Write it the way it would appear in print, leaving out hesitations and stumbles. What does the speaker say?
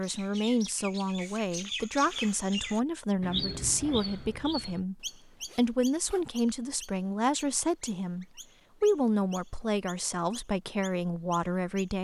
remained so long away, the Draken sent one of their number to see what had become of him. And when this one came to the spring, Lazarus said to him, "We will no more plague ourselves by carrying water every day.